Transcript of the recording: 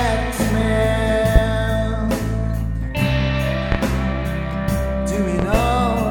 (no speech)